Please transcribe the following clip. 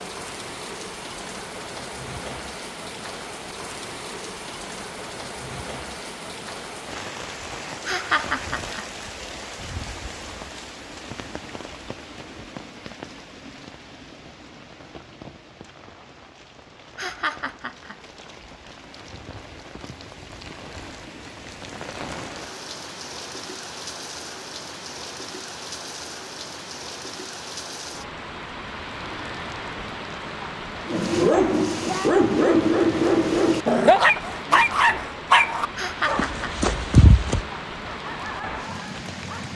(no speech)